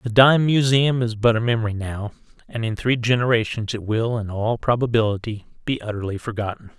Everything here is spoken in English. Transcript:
The Dime Museum is but a memory now, and in 3 generations it will, in all probability, be utterly forgotten.